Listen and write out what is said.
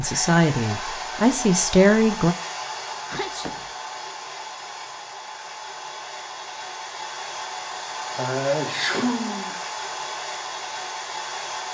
society. I see starry